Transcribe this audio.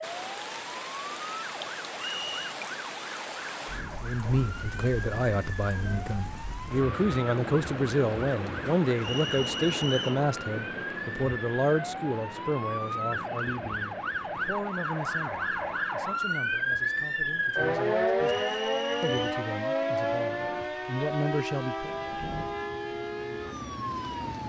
Blamed me and declared that I ought to buy him a new gun. We were cruising on the coast of Brazil when, one day, the lookout stationed at the masthead reported a large school of sperm whales off our lee beam. A quorum of an assembly, such a number as is competent to transact business, give it to them as a bond, and what number shall be put?